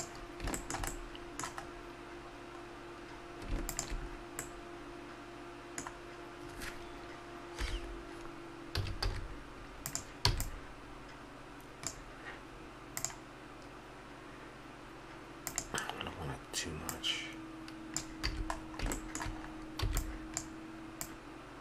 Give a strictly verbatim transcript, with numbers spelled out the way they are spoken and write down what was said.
Too much.